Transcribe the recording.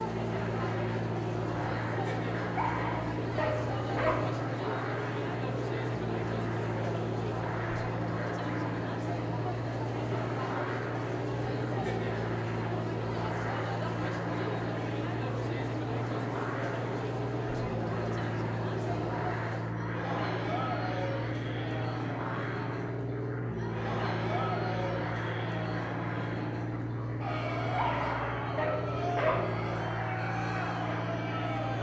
(no speech)